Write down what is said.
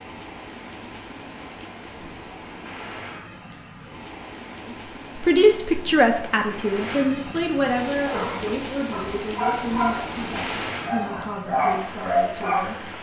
produced picturesque attitudes and displayed whatever of grace or beauty the workwoman could possess, whom we cause a brief sorrow to her.